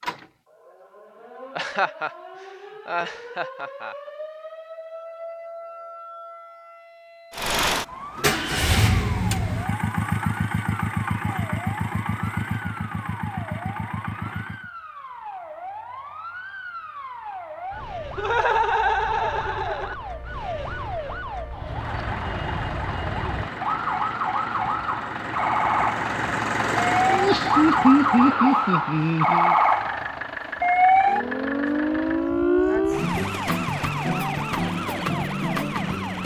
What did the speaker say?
(no speech)